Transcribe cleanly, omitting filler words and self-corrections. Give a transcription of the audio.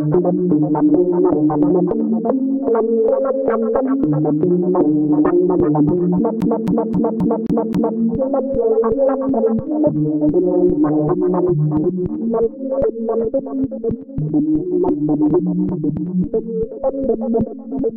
(no speech)